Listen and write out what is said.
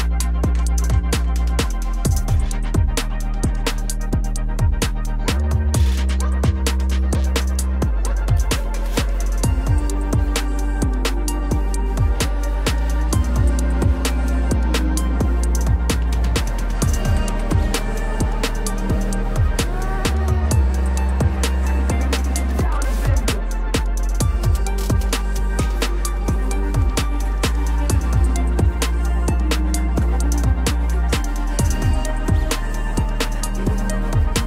(no speech)